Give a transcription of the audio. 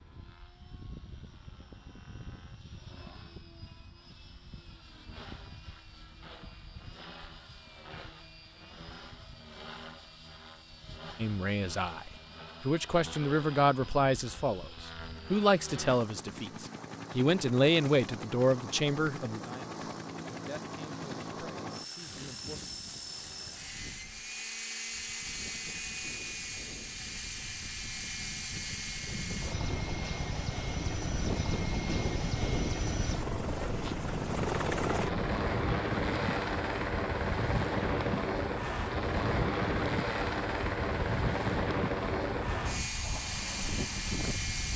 Rhea's eye. To which question the river god replies as follows. Who likes to tell of his defeats? He went and lay in wait at the door of the chamber of the diamond. When death came for his prey, he seized him and forced him.